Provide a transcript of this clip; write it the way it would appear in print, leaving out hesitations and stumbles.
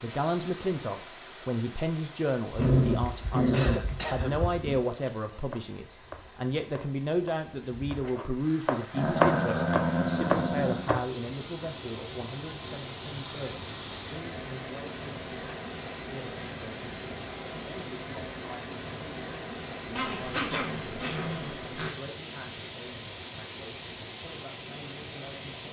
The gallant McClintock, when he penned his journal of the Art of Iceland, had no idea whatever of publishing it, and yet there can be no doubt that the reader will peruse with the deepest interest the simple tale of how, in a little vessel of 177 persons, Finn and his well-trained crew explored the Iceberg country, visited the desert islands of Greenland, lived by the sea, and sailed, with great detachment, over the Atlantic Ocean, and discovered that famous North American